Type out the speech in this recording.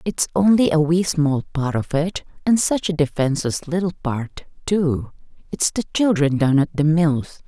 It's only a wee small part of it, and such a defenseless little part, too. It's the children down at the mills.